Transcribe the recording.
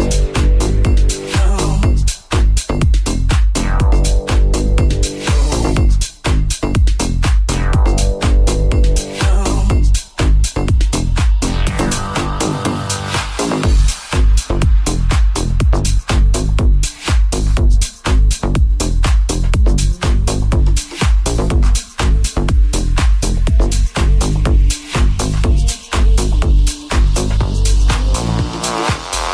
(no speech)